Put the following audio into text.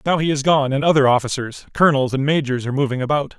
Now he is gone, and other officers, colonels and majors are moving about.